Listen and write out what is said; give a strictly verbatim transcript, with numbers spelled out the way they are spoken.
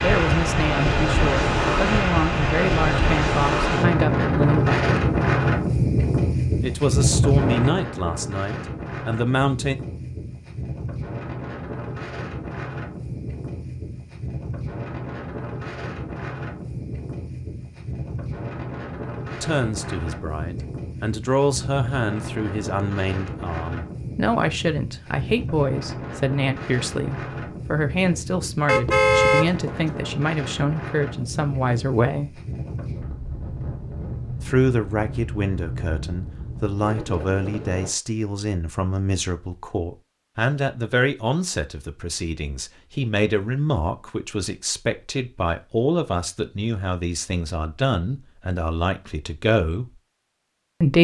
There was Miss Naomi, to be sure, plugging along in very large bandbox behind Governor Bloom. It was a stormy night last night, and the mountain... turns to his bride and draws her hand through his unmaned arm. No, I shouldn't. I hate boys, said Nan fiercely. For her hand still smarted, she began to think that she might have shown her courage in some wiser way. Through the ragged window curtain, the light of early day steals in from a miserable court, and at the very onset of the proceedings he made a remark which was expected by all of us that knew how these things are done and are likely to go.